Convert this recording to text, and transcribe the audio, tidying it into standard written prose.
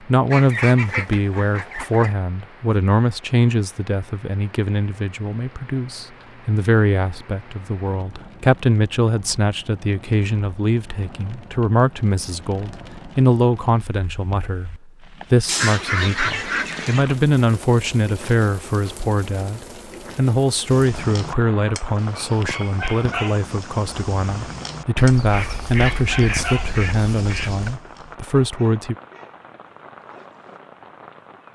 Not one of them would be aware beforehand what enormous changes the death of any given individual may produce in the very aspect of the world. Captain Mitchell had snatched at the occasion of leave-taking to remark to Mrs. Gold, in a low confidential mutter, "This marks a meeting." It might have been an unfortunate affair for his poor dad, and the whole story threw a queer light upon the social and political life of Costaguana. He turned back, and after she had slipped her hand on his arm, the first words he